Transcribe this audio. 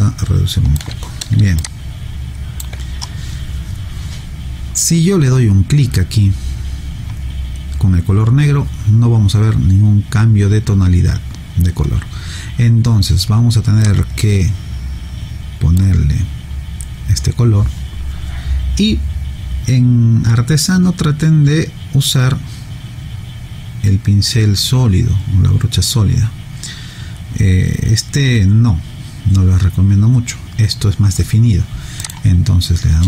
a reducir un poco. Bien. Si yo le doy un clic aquí con el color negro, no vamos a ver ningún cambio de tonalidad de color. Entonces vamos a tener que ponerle este color, y en Artesano traten de usar el pincel sólido, la brocha sólida. Este no lo recomiendo mucho, esto es más definido. Entonces le damos